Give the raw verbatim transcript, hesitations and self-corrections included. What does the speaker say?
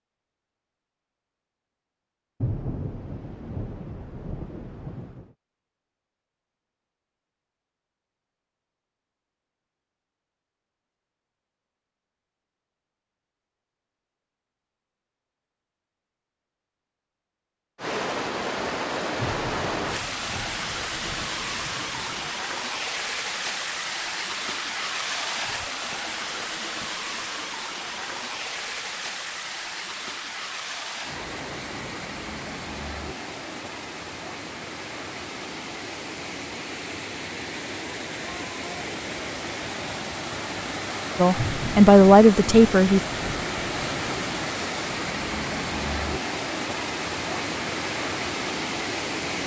And by the light of the taper he